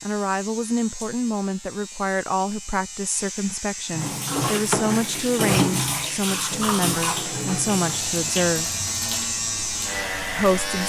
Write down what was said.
An arrival was an important moment that required all who practiced circumspection. There was so much to arrange, so much to remember, and so much to observe. Hosts